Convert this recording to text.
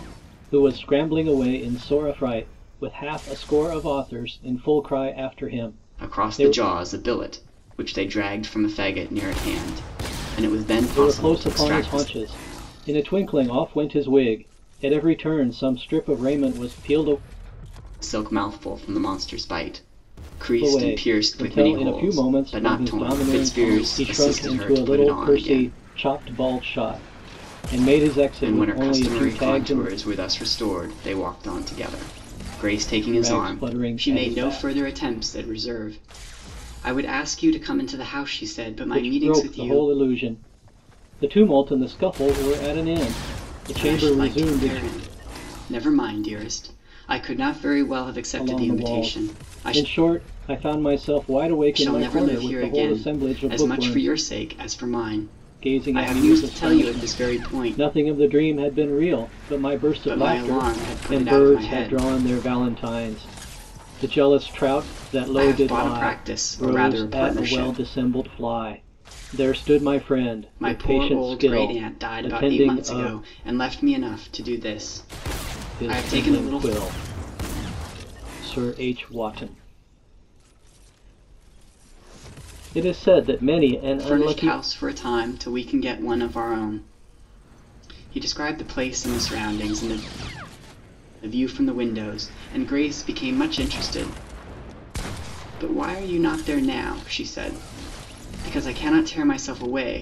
who was scrambling away in sore affright, with 60 of authors in full cry after him. Across the jaws a billet, which they dragged from a faggot near at hand, and it was then possible to extract. They were close upon his haunches. In a twinkling off went his wig. At every turn some strip of raiment was peeled away. A silk mouthful from the monster's bite, creased and pierced with many holes, in a few moments, but not torn. Fitzspheres he shrunk into a little pursy, chopped bald shot, and made his exit. And when her customary contours were thus restored, they walked on together. Grace taking his arm, she made no further attempts at reserve. "I would ask you to come into the house," she said, "but my meetings with you..." the whole illusion. The tumult and the scuffle were at an end. The chamber resumed its... "Never mind, dearest. I could not very well have accepted the invitation. In short, I found myself wide awake in my corner with the whole assemblage of bookworms. As much for your sake as for mine. Gazing at me, I have news to tell you at this very point. Nothing of the dream had been real, but my burst of laughter, and birds had drawn their valentines. The jealous trout that loaded eye rose at a well-dissembled fly. There stood my friend, my poor old great aunt died about 8 months ago, and left me enough to do this. I have taken a little quill. Sir H. Wotton. It is said that many an unlucky house for a time till we can get one of our own. He described the place and the surroundings and the view from the windows, and Grace became much interested. "But why are you not there now?" she said. "Because I cannot tear myself away.